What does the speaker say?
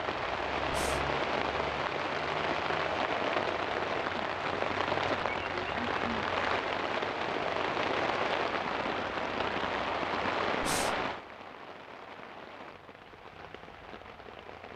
(no speech)